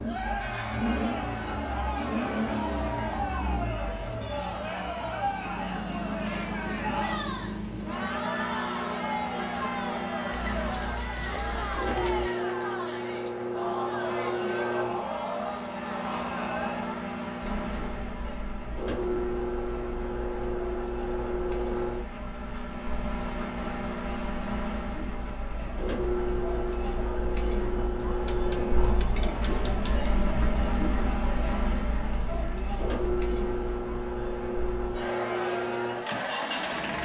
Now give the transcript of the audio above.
(no speech)